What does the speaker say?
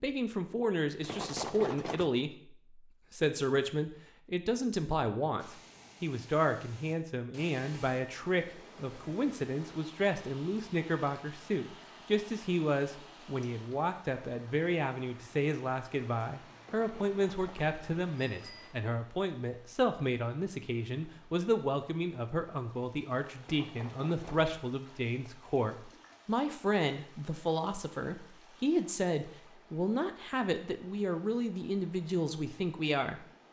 Begging from foreigners is just a sport in Italy, said Sir Richmond. It doesn't imply want. He was dark and handsome and, by a trick of coincidence, was dressed in loose knickerbocker suit, just as he was when he had walked up that very avenue to say his last goodbye. Her appointments were kept to the minute, and her appointment, self-made on this occasion, was the welcoming of her uncle, the Archdeacon, on the threshold of Dane's court. My friend, the philosopher, he had said, will not have it that we are really the individuals we think we are.